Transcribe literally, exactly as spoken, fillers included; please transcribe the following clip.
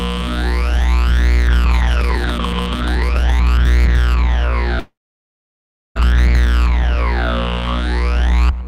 (no speech)